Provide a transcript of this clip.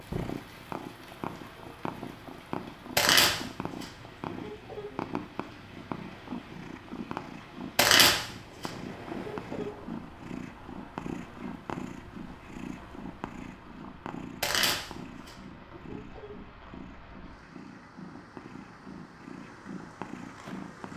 (no speech)